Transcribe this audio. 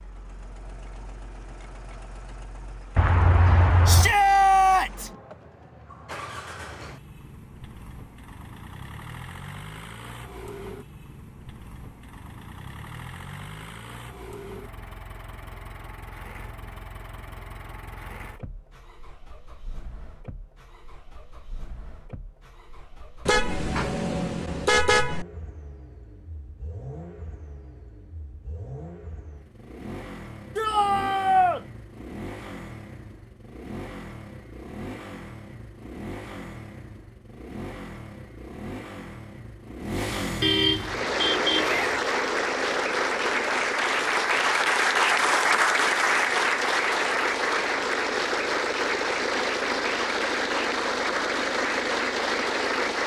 Shit!